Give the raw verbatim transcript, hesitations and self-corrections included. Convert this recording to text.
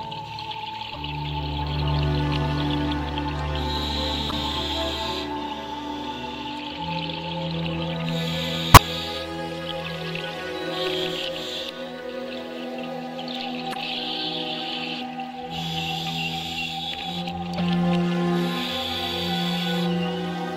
(no speech)